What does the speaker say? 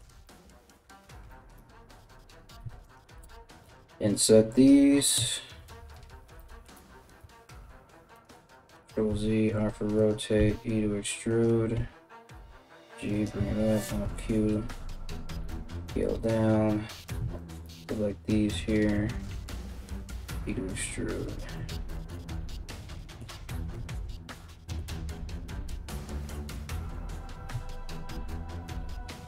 Insert these. Control Z, R for rotate, E to extrude. G, bring it up, Q, scale down. Put like these here. E to extrude.